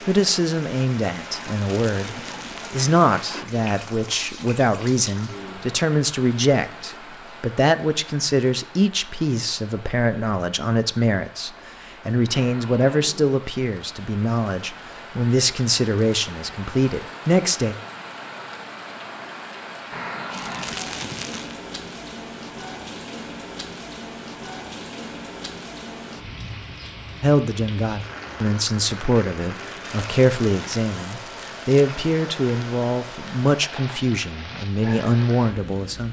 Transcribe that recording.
Criticism aimed at, in a word, is not that which, without reason, determines to reject, but that which considers each piece of apparent knowledge on its merits, and retains whatever still appears to be knowledge when this consideration is completed. Next day. Held the Jangada in support of it, are carefully examined, they appear to involve much confusion and many unwarrantable assumptions.